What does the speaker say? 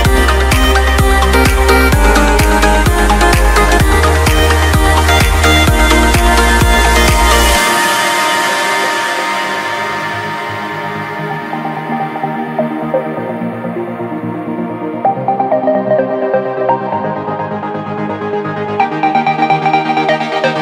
(no speech)